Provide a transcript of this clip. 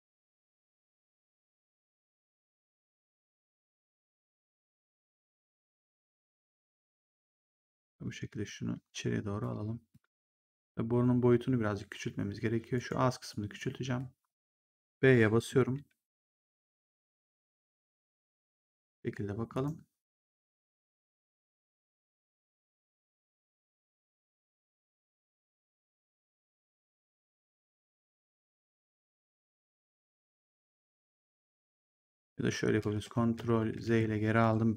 Bu şekilde şunu içeriye doğru alalım. Ve borunun boyutunu birazcık küçültmemiz gerekiyor. Şu ağız kısmını küçülteceğim. B'ye basıyorum. Bu şekilde bakalım. Ya da şöyle yapabiliriz. Ctrl Z ile geri aldım.